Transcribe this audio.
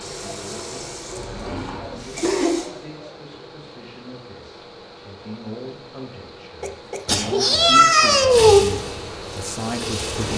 The site was put